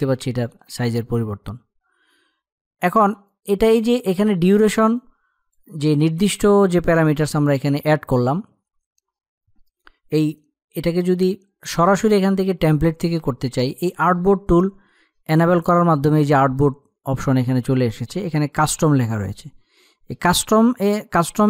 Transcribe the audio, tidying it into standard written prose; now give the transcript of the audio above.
দেখতে পাচ্ছি এটার সাইজের পরিবর্তন। এখন এটাই যে এখানে ডিউরেশন যে নির্দিষ্ট যে প্যারামিটারস আমরা এখানে অ্যাড করলাম, এটাকে যদি সরাসরি এখান থেকে টেমপ্লেট থেকে করতে চাই, এই আর্টবোর্ড টুল এনেবল করার মাধ্যমে এই যে আর্টবোর্ড অপশন এখানে চলে এসেছে, এখানে কাস্টম লেখা রয়েছে। এই কাস্টম